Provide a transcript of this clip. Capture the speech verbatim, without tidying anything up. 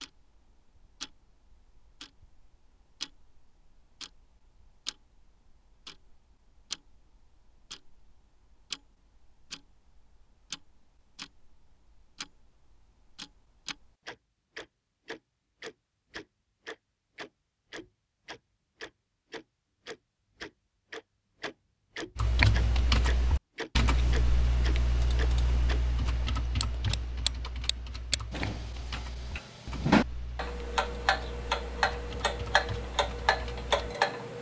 (no speech)